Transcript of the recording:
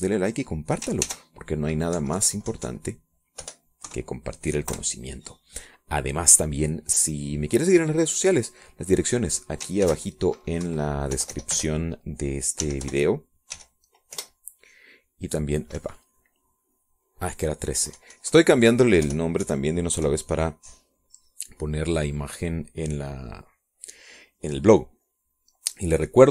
dele like y compártalo, porque no hay nada más importante que compartir el conocimiento. Además, también, si me quieres seguir en las redes sociales, las direcciones aquí abajito en la descripción de este video. Y también, es que era 13. Estoy cambiándole el nombre también de una sola vez para poner la imagen en el blog. Y le recuerdo